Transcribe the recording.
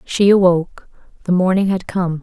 She awoke. The morning had come.